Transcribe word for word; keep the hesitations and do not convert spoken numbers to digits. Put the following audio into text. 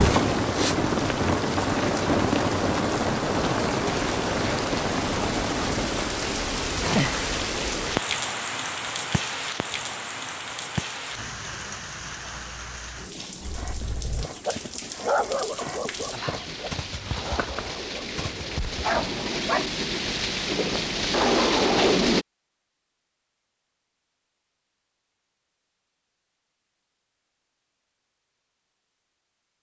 (no speech)